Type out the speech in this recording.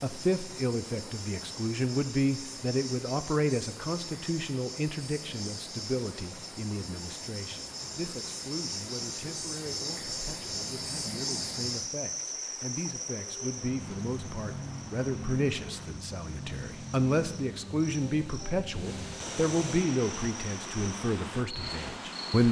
A fifth ill effect of the exclusion would be that it would operate as a constitutional interdiction of stability in the administration. This exclusion, whether temporary or perpetual, would have nearly the same effects, and these effects would be, for the most part, rather pernicious than salutary. Unless the exclusion be perpetual, there will be no pretense to infer the first advantage.